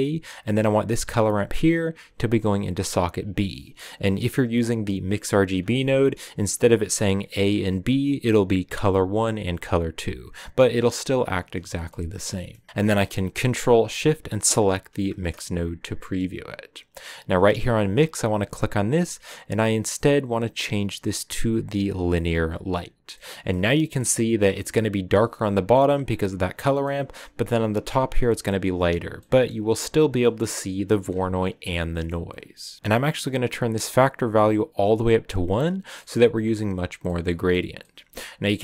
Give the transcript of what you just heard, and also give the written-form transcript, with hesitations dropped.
and then I want this color ramp here to be going into socket B. And if you're using the Mix RGB node, instead of it saying A and B, it'll be color 1 and color 2, but it'll still act exactly the same. And then I can Control Shift and select the Mix node to preview it. Now right here on Mix, I want to click on this, and I instead want to change this to the linear light. And now you can see that it's going to be darker on the bottom because of that color ramp, but then on the top here it's going to be lighter, but you will still be able to see the Voronoi and the noise. And I'm actually going to turn this factor value all the way up to 1 so that we're using much more of the gradient. Now you can